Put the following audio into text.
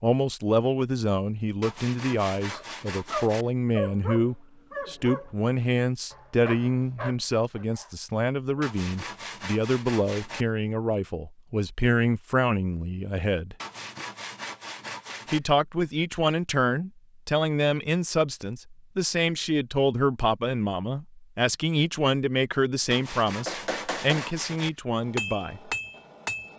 Almost level with his own, he looked into the eyes of a crawling man who, stooped, one hand steadying himself against the slant of the ravine, the other below, carrying a rifle, was peering frowningly ahead. He talked with each one in turn, telling them in substance the same she had told her papa and mamma, asking each one to make her the same promise, and kissing each one good-bye.